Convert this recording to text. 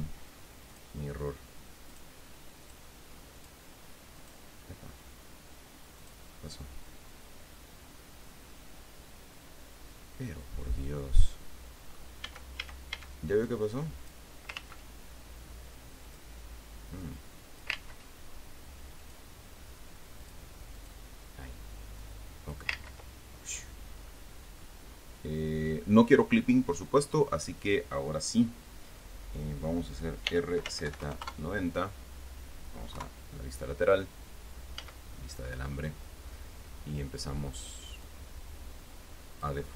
mirror. Pasó. Pero por Dios. ¿Ya veo qué pasó? Ahí. Ok. No quiero clipping, por supuesto, así que ahora sí. Vamos a hacer RZ90. Vamos a la vista lateral, vista del hambre, y empezamos a deformar.